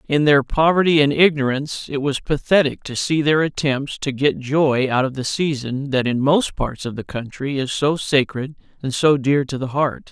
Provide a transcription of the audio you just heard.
In their poverty and ignorance, it was pathetic to see their attempts to get joy out of the season that in most parts of the country is so sacred and so dear to the heart.